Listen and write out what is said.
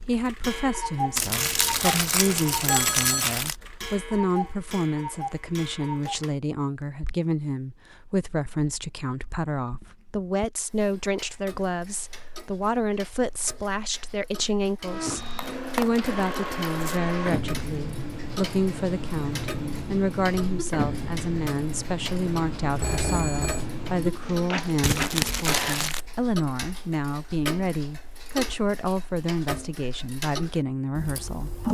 He had professed to himself that his reason for not going there was the non-performance of the commission which Lady Ongar had given him with reference to Count Pateroff. The wet snow drenched their gloves. The water underfoot splashed their itching ankles. He went about the town very wretchedly, looking for the Count, and regarding himself as a man specially marked out for sorrow by the cruel hand of misfortune. Eleanor, now being ready, cut short all further investigation by beginning the rehearsal.